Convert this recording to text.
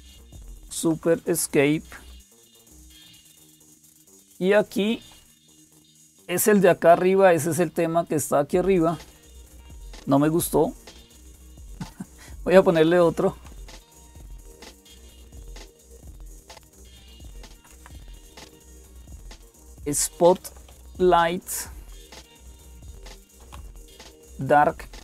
Super Escape. Y aquí es el de acá arriba, ese es el tema que está aquí arriba. No me gustó. Voy a ponerle otro. Spotlight Dark